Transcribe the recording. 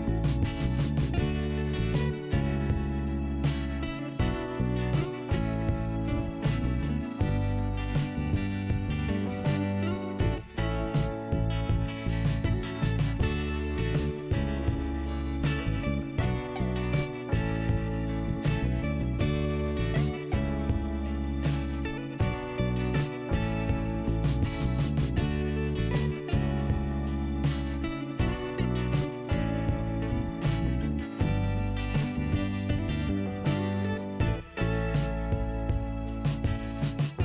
(no speech)